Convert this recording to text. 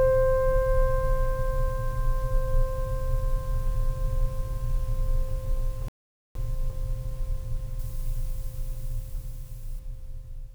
(no speech)